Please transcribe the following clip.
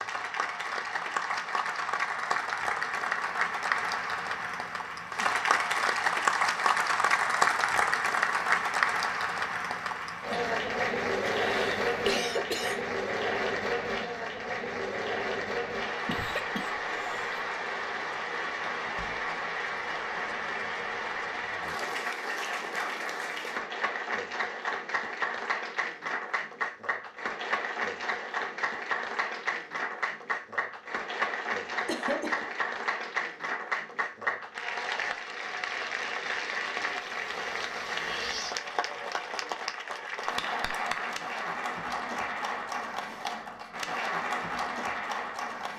(no speech)